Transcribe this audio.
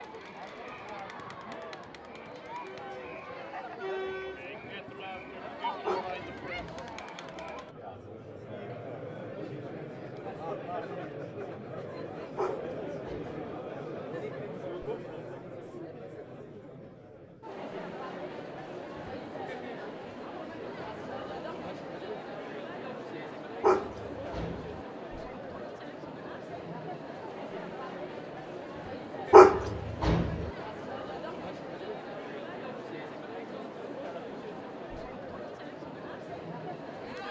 (no speech)